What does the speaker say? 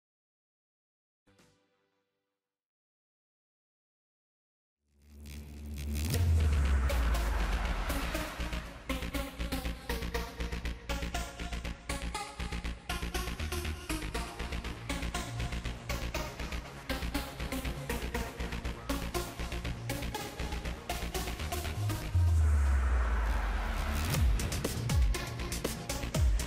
(no speech)